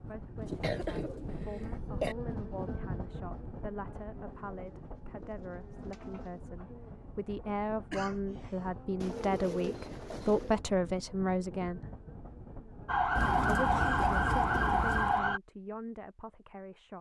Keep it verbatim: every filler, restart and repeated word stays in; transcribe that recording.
Both witnesses had, the former a hole in the wall china shop, the latter a pallid, cadaverous-looking person, with the air of one who had been dead a week, thought better of it and rose again. I wish you to yon apothecary's shop.